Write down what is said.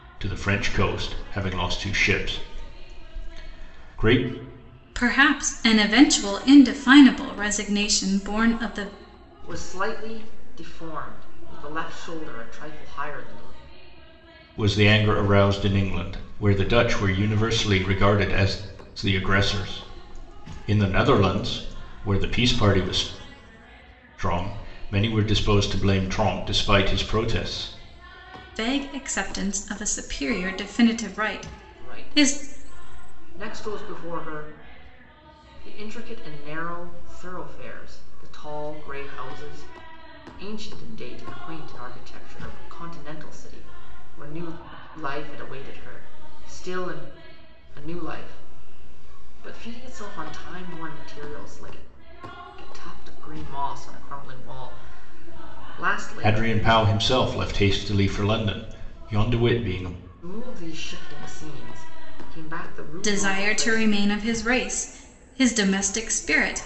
to the French coast, having lost 2 ships. Great. Perhaps an eventual indefinable resignation born of the... was slightly deformed, with the left shoulder a trifle higher than the... was the anger aroused in England, where the Dutch were universally regarded as the aggressors. In the Netherlands, where the peace party was strong, many were disposed to blame Tromp despite his protests. Vague acceptance of a superior definitive right is... Next goes before her the intricate and narrow thoroughfares, the tall grey houses, ancient in date and quaint in architecture of a continental city, where new life had awaited her, still in a new life, but feeding itself on time-worn materials like a tuft of green moss on a crumbling wall. Lastly, Adrian Pow himself left hastily for London, Jan de Witt being remove these shifting scenes, came back the desire to remain of his race, his domestic spirit,